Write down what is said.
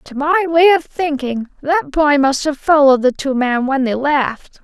To my way of thinking, that boy must have followed the two men when they left.